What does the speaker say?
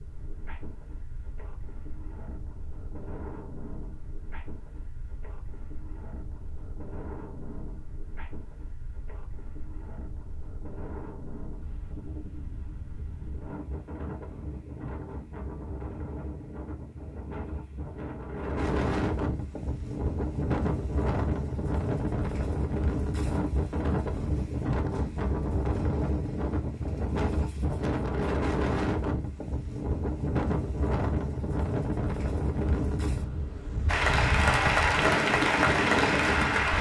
(no speech)